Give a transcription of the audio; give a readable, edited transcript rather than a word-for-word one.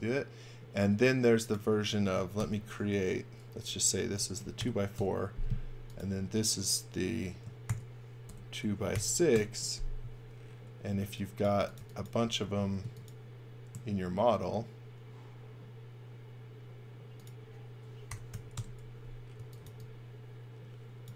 do it. And then there's the version of, let me create, let's just say this is the 2x4, and then this is the 2x6. And if you've got a bunch of them in your model,